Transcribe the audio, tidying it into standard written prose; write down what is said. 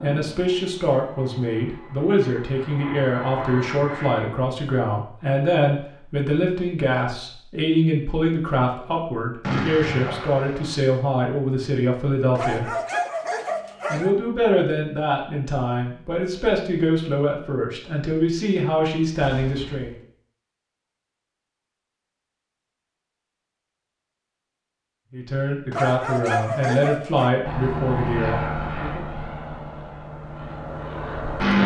An auspicious start was made, the Wizard taking the air after a short flight across the ground, and then, with the lifting gas aiding in pulling the craft upward, the airship started to sail high over the city of Philadelphia. And we'll do better than that in time, but it's best to go slow at first, until we see how she's standing the strain. He turned the craft around and let it fly before the gear.